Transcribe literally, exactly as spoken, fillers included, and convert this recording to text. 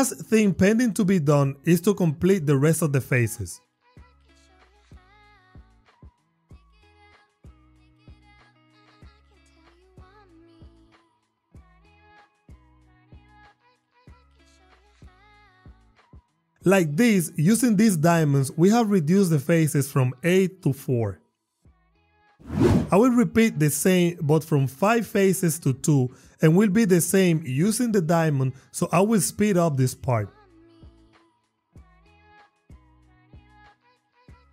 last thing pending to be done is to complete the rest of the faces. Like this, using these diamonds, we have reduced the faces from eight to four. I will repeat the same but from five faces to two, and will be the same using the diamond, so I will speed up this part.